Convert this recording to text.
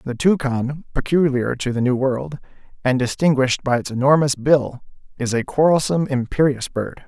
The toucan, peculiar to the New World, and distinguished by its enormous bill, is a quarrelsome, imperious bird.